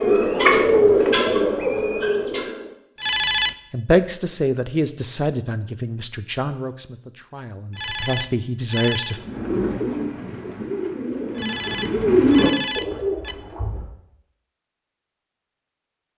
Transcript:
and begs to say that he has decided on giving Mr. John Rokesmith a trial in the capacity he desires to fill.